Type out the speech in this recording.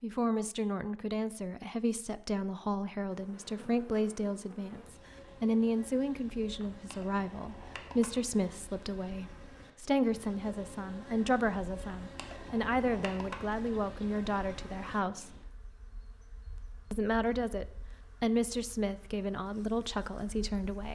Before Mr. Norton could answer, a heavy step down the hall heralded Mr. Frank Blaisdell's advance, and in the ensuing confusion of his arrival, Mr. Smith slipped away. "Stangerson has a son, and Drebber has a son, and either of them would gladly welcome your daughter to their house." "Doesn't matter, does it?" And Mr. Smith gave an odd little chuckle as he turned away.